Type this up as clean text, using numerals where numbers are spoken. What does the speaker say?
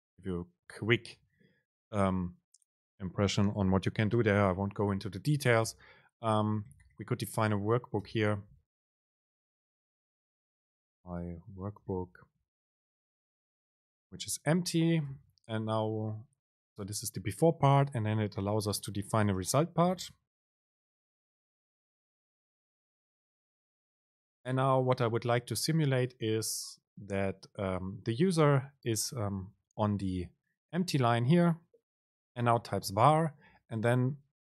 give you a quick impression on what you can do there. I won't go into the details. We could define a workbook here. My workbook, which is empty. And now, so this is the before part, and then it allows us to define a result part. And now what I would like to simulate is that the user is on the empty line here and now types var, and then